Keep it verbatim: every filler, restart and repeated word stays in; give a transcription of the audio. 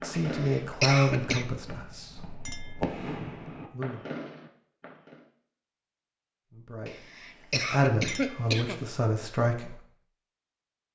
C G A cloud encompassed us. Moon. Bright. An adamant on which the sun is striking.